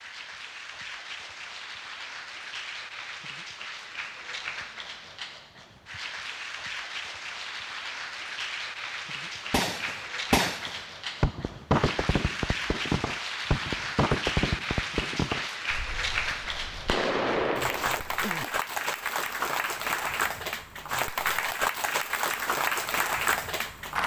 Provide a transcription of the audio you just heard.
(no speech)